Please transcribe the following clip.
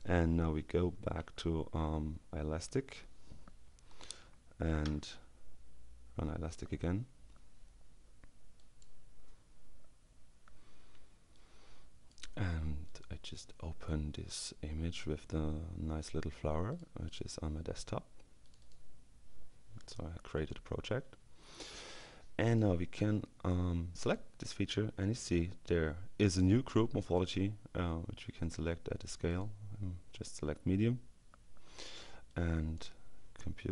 And now we go back to Elastic and run Elastic again. And I just open this image with the nice little flower, which is on my desktop. So I created a project. And now we can select this feature, and you see there is a new group morphology which we can select at a scale. Just select medium and